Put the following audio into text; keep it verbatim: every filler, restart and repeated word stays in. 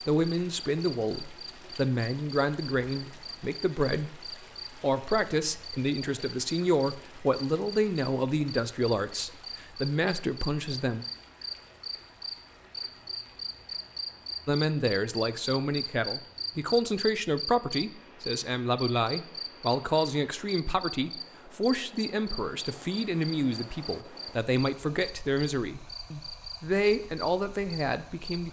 The women spin the wool, the men grind the grain, make the bread, or practice, in the interest of the seigneur, what little they know of the industrial arts. The master punishes them. Them and theirs like so many cattle. The concentration of property, says M. Laboulaye, while causing extreme poverty, forced the emperors to feed and amuse the people, that they might forget their misery. They and all that they had became